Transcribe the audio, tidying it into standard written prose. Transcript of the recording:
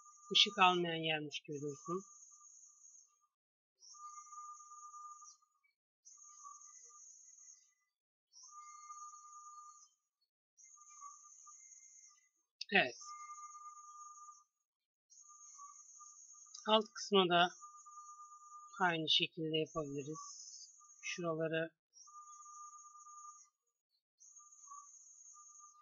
ışık almayan yermiş gibi dursun. Evet. Alt kısmı da aynı şekilde yapabiliriz. Şuraları